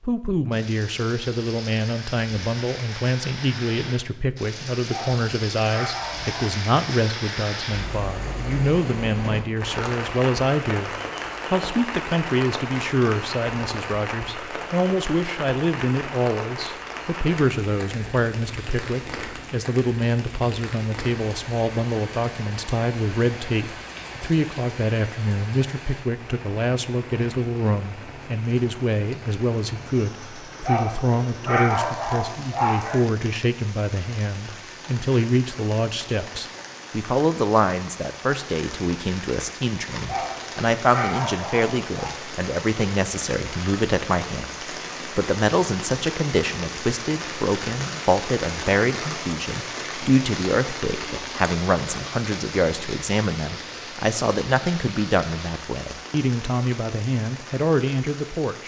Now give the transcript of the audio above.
"Pooh-pooh, my dear sir," said the little man, untying the bundle and glancing eagerly at Mr. Pickwick out of the corners of his eyes. "It does not rest with God's men far. You know the men, my dear sir, as well as I do." "How sweet the country is, to be sure," sighed Mrs. Rogers. "I almost wish I lived in it always." "What papers are those?" inquired Mr. Pickwick, as the little man deposited on the table a small bundle of documents tied with red tape. At 3 o'clock that afternoon, Mr. Pickwick took a last look at his little room, and made his way, as well as he could, through the throng of debtors who pressed eagerly forward to shake him by the hand, until he reached the lodge steps. We followed the lines that first day till we came to a steam train, and I found the engine fairly good, and everything necessary to move it at my hand. But the metal's in such a condition of twisted, broken, vaulted, and buried confusion, due to the earthquake, that having run some hundreds of yards to examine them, I saw that nothing could be done in that way. Leading Tommy by the hand, had already entered the porch,